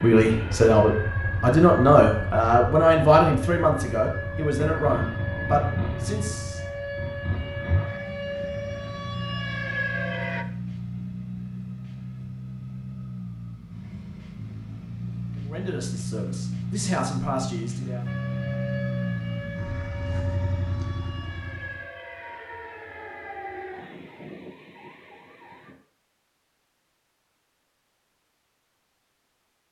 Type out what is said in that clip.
"Really?" said Albert. "I do not know. When I invited him 3 months ago, he was then at Rome. But since..." rendered us this service. This house in past years did our...